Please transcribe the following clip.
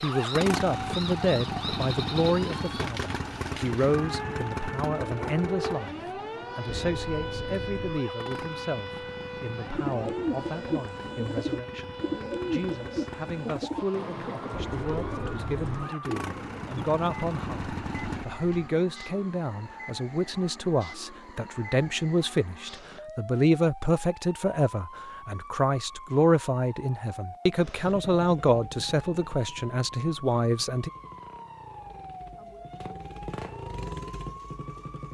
He was raised up from the dead by the glory of the Father. He rose in the power of an endless life and associates every believer with himself in the power of that life in resurrection. Jesus, having thus fully accomplished the work that was given him to do, and gone up on high, the Holy Ghost came down as a witness to us that redemption was finished, the believer perfected forever, and Christ glorified in heaven. Jacob cannot allow God to settle the question as to his wives and